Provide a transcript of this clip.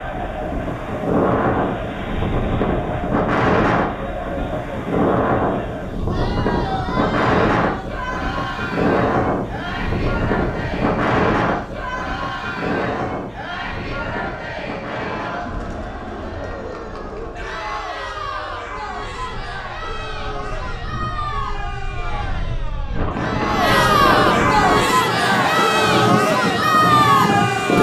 (no speech)